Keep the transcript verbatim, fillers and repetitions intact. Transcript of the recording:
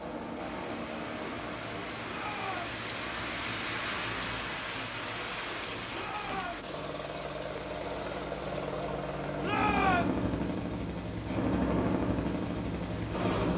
(no speech)